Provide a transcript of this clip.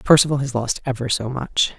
Percival has lost ever so much.